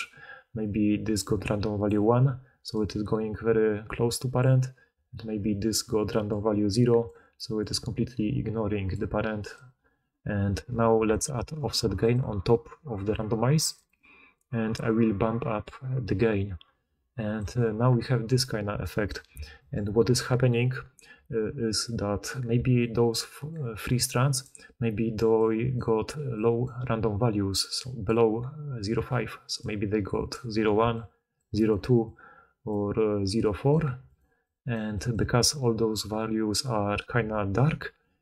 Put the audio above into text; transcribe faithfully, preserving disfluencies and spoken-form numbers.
maybe this got random value one, so it is going very close to parent, and maybe this got random value zero, so it is completely ignoring the parent. And now let's add offset gain on top of the randomize, and I will bump up the gain. And uh, now we have this kind of effect. And what is happening uh, is that maybe those f uh, three strands, maybe they got low random values, so below uh, zero point five. So maybe they got zero point one, zero point two, or uh, zero point four. And because all those values are kind of dark,